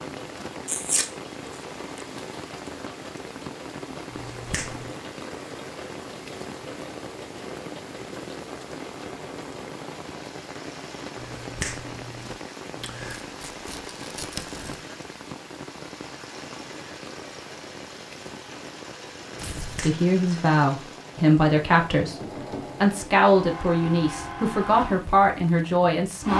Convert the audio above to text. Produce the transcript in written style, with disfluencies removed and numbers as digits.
To hear his vow, him by their captors, and scowled at poor Eunice, who forgot her part in her joy and smiled